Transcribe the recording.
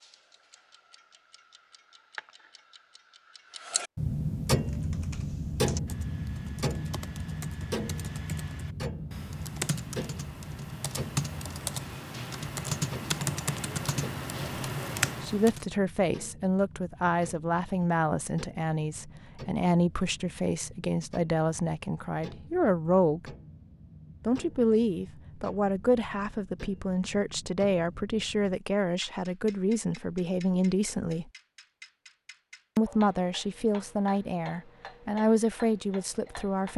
She lifted her face and looked with eyes of laughing malice into Annie's, and Annie pushed her face against Idalla's neck and cried, "You're a rogue. Don't you believe but what a good half of the people in church today are pretty sure that Garish had a good reason for behaving indecently. With Mother, she feels the night air, and I was afraid you would slip through our